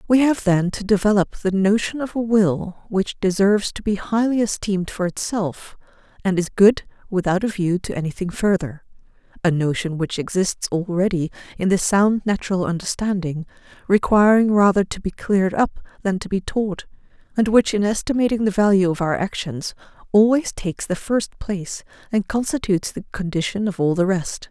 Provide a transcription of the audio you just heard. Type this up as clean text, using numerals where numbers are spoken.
We have then to develop the notion of a will which deserves to be highly esteemed for itself, and is good without a view to anything further, a notion which exists already in the sound natural understanding, requiring rather to be cleared up than to be taught, and which in estimating the value of our actions always takes the first place and constitutes the condition of all the rest.